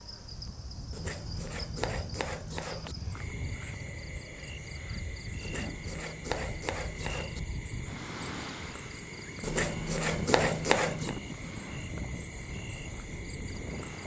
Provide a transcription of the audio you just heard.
(no speech)